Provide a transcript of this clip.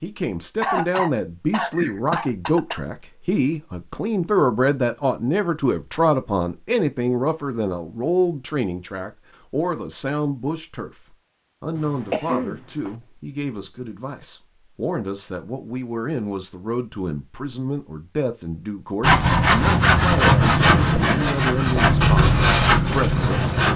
He came stepping down that beastly rocky goat track, he, a clean thoroughbred that ought never to have trod upon anything rougher than a rolled training track or the sound bush turf. Unknown to father, too, he gave us good advice. Warned us that what we were in was the road to imprisonment or death in due course, and not to follow us as any other ending was possible. The rest of us